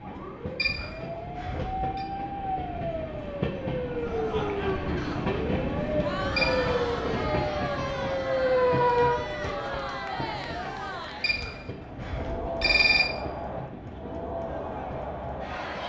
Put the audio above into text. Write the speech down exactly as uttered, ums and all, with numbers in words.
(no speech)